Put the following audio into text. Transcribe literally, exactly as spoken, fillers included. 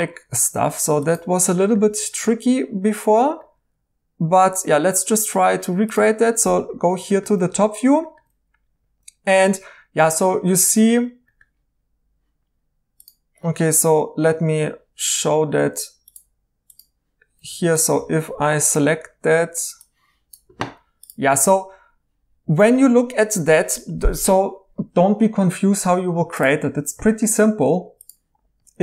stuff. So that was a little bit tricky before, but yeah, let's just try to recreate that. So go here to the top view, and yeah, so you see, okay, so let me show that here. So if I select that, yeah, so when you look at that, so don't be confused how you will create it. It's pretty simple.